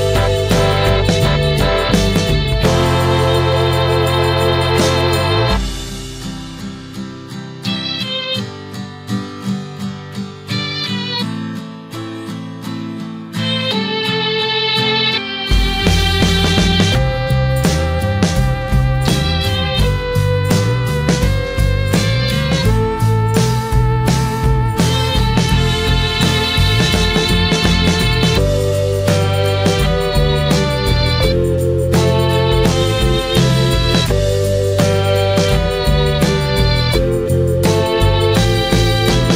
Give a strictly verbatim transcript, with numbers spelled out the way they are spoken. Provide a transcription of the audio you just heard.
(no speech)